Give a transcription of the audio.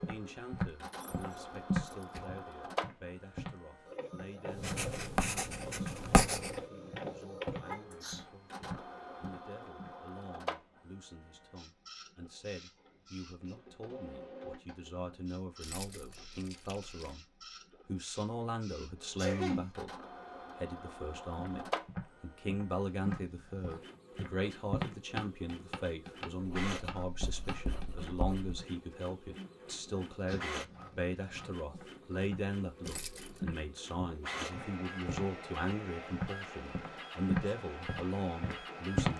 The enchanter, an aspect still cloudier, bade Ashtaroth lay down and the devil, alarmed, loosened his tongue, and said, "You have not told me what you desire to know of Rinaldo, King Falseron, whose son Orlando had slain in battle, headed the first army, and King Balaganthe III, the great heart of the champion of the faith, was unwilling to harbour suspicion as long as he could help it. Still cloudier, bade Ashtaroth lay down that look, and made signs as if he would resort to angry compulsion, and the devil, alarmed, loosened